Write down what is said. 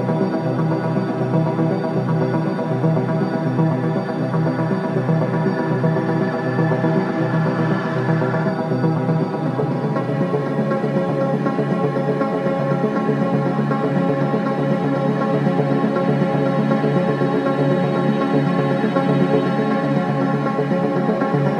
(no speech)